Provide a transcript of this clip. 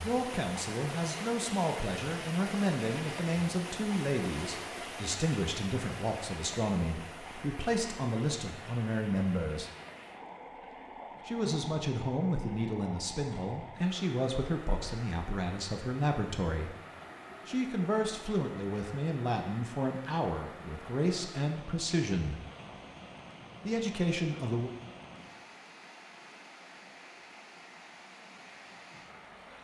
Your council has no small pleasure in recommending that the names of 2 ladies, distinguished in different walks of astronomy, be placed on the list of honorary members. She was as much at home with the needle and the spindle as she was with her books and the apparatus of her laboratory. She conversed fluently with me in Latin for an hour with grace and precision. The education of the